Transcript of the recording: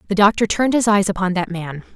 The doctor turned his eyes upon that man,